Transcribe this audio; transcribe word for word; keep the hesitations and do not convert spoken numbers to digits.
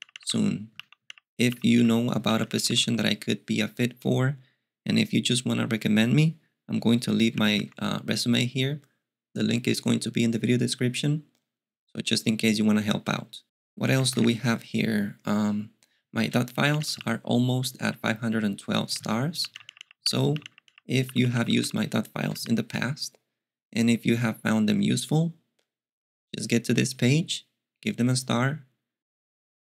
soon. If you know about a position that I could be a fit for, and if you just want to recommend me, I'm going to leave my uh, resume here. The link is going to be in the video description. So just in case you want to help out. What else do we have here? Um, my dot files are almost at five hundred twelve stars. So if you have used my dot files in the past, and if you have found them useful, just get to this page, give them a star,